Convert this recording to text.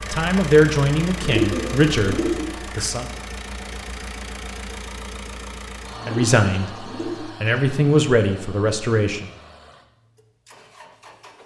At the time of their joining the king, Richard, the son, had resigned, and everything was ready for the restoration.